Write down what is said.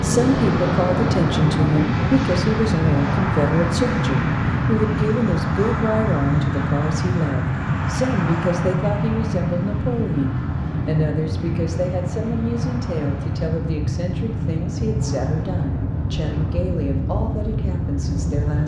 Some people called attention to him because he was a male Confederate soldier who had given his good right arm to the cause he loved. Some because they thought he resembled Napoleon, and others because they had some amusing tale to tell of the eccentric things he had said or done, chatting gaily of all that had happened since their last